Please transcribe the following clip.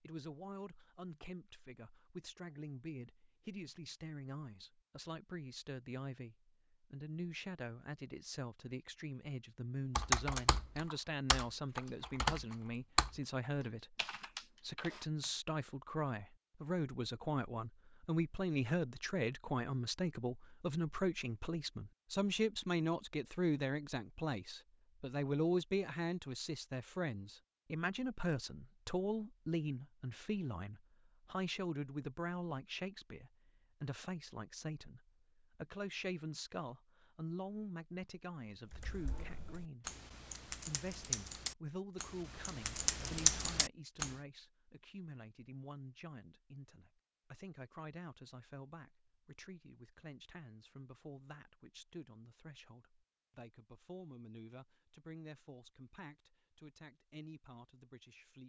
It was a wild, unkempt figure, with straggling beard, hideously staring eyes. A slight breeze stirred the ivy, and a new shadow added itself to the extreme edge of the moon's design. I understand now something that has been puzzling me since I heard of it. Sir Crichton's stifled cry. The road was a quiet one, and we plainly heard the tread, quite unmistakable, of an approaching policeman. Some ships may not get through their exact place, but they will always be at hand to assist their friends. Imagine a person, tall, lean, and feline, high-shouldered, with a brow like Shakespeare, and a face like Satan, a close-shaven skull, and long, magnetic eyes of the true cat green. Invest him with all the cruel cunning of an entire Eastern race accumulated in one giant intellect. I think I cried out as I fell back, retreated with clenched hands from before that which stood on the threshold. They could perform a manoeuvre to bring their force compact to attack any part of the British fleet